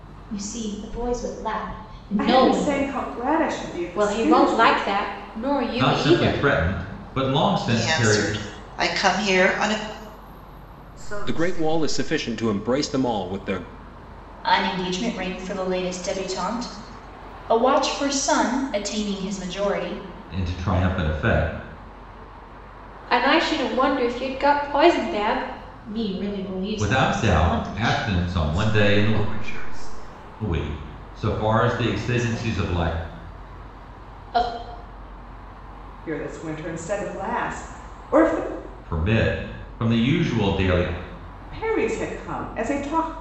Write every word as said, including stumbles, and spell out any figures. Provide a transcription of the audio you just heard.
You see, the boys would laugh. I no am saying how glad I should be. Well, he won't like that, nor you Not either. Simply threatened, but long since carried. I come here on a... So the Great Wall is sufficient to embrace them all with their... An engagement ring for the latest debutante. A watch for son attaining his majority. Into triumphant effect. And I shouldn't wonder if you'd got poisoned, Dad. Me really believes Without doubt, abstinence on one day in the week, so far as the exigencies of life. Uh, Here this winter instead of last. Or if the... Permit, from the usual daily... Harry's had come as they talked